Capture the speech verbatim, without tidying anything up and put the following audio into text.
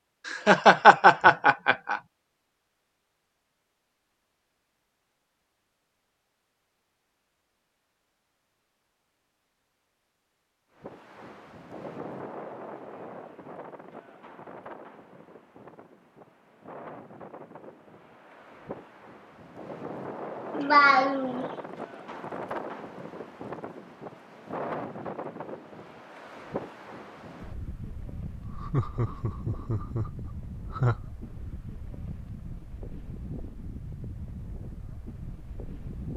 Baru.